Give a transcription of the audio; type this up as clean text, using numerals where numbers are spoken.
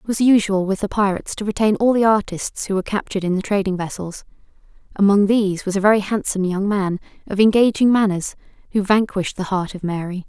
was usual with the pirates to retain all the artists who were captured in the trading vessels. Among these was a very handsome young man of engaging manners who vanquished the heart of Mary.